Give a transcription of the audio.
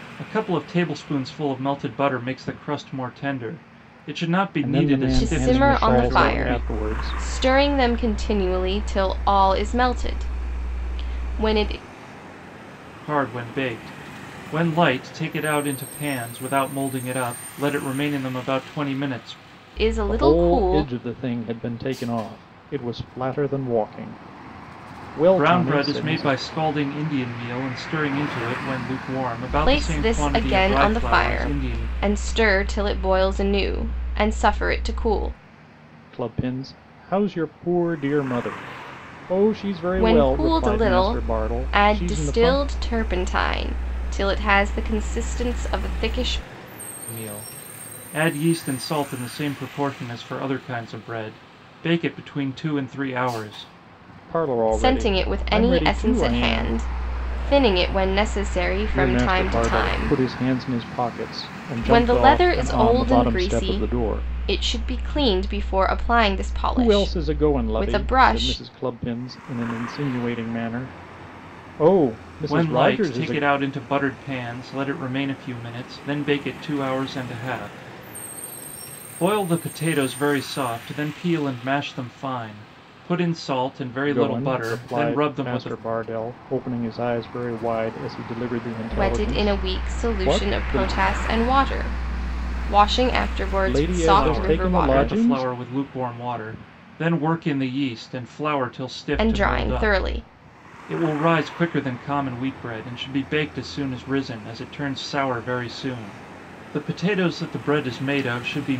A couple of tablespoons full of melted butter makes the crust more tender. It should not be kneaded as stiff as simmer on the fire, afterwards, stirring them continually till all is melted. When it hard when baked. When light, take it out into pans without molding it up. Let it remain in them about 20 minutes. Is a little cool. The whole edge of the thing had been taken off. It was flatter than walking. Well, brown bread is made by scalding Indian meal and stirring into it when lukewarm. About the same quantity of dry flour as Indian. Place this again on the fire, and stir till it boils anew, and suffer it to cool. Club pins, how's your poor dear mother? Oh, she's very well, replied Master Bartle. Add distilled turpentine, till it has the consistence of a thickish meal. Add yeast and salt in the same proportion as for other kinds of bread. Bake it between 2 and 3 hours. Scenting it with any essence at hand. Thinning it when necessary from time to time. Put his hands in his pockets and when the leather is old and greasy, it should be cleaned before applying this polish. Who else is a-goin', lovey? With a brush, said Mrs. Clubpins in an insinuating manner. Oh, Mrs. When light, take it out into buttered pans, let it remain a few minutes, then bake it 2 hours and a half. Boil the potatoes very soft, then peel and mash them fine. Put in salt and very little butter, then rub them with a... Master Bardell, opening his eyes very wide as he delivered the intelligence. Wet it in a weak solution of potass and water. Washing afterwards with soft river water. Add the flour with lukewarm water. Then work in the yeast and flour till stiff and drying thoroughly. It will rise quicker than common wheat bread and should be baked as soon as risen, as it turns sour very soon. The potatoes that the bread is made of should be